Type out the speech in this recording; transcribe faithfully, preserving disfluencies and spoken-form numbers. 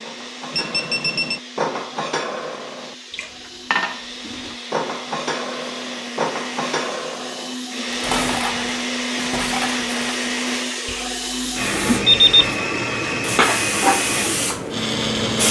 (no speech)